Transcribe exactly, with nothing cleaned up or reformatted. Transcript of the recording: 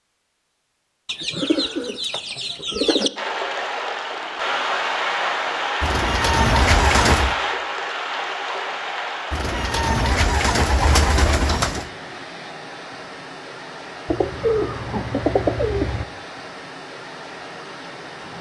(no speech)